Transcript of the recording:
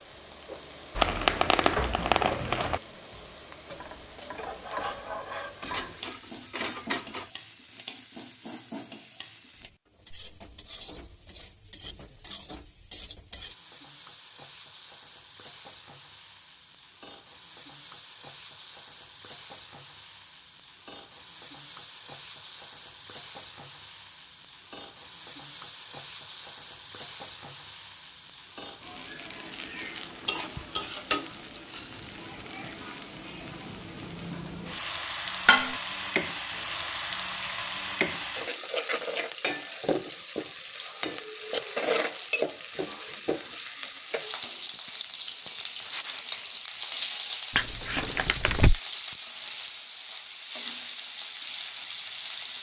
(no speech)